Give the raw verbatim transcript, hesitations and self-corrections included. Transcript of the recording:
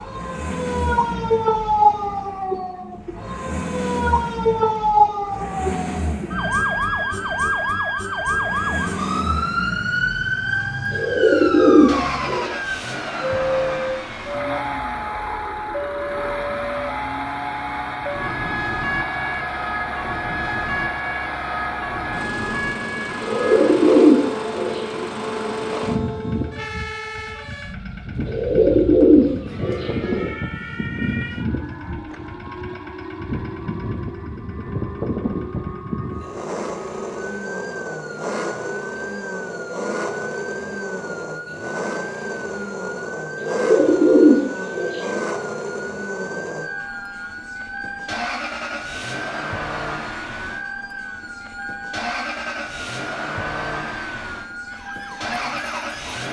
(no speech)